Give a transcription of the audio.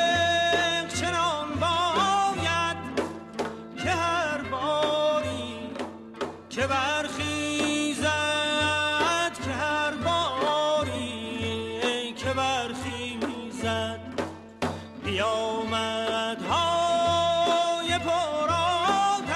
(no speech)